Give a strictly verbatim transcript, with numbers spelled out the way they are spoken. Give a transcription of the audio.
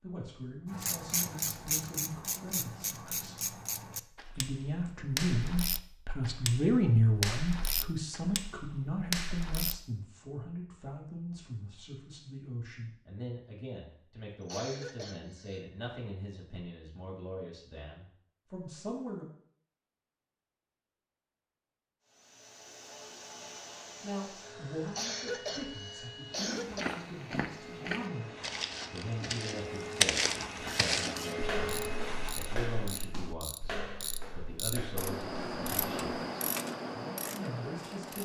The westward we saw some isolated granite stars, and in the afternoon passed very near one whose summit could not have been less than four hundred fathoms from the surface of the ocean. And then again, to make the wisest of men say that nothing in his opinion is more glorious than, from somewhere. Now, why the dickens have the human been best the men even up his death, that no one should be wise, but the other souls.